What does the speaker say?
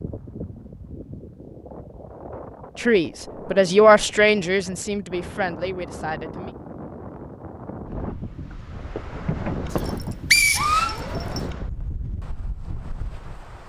Trees, but as you are strangers and seem to be friendly, we decided to meet.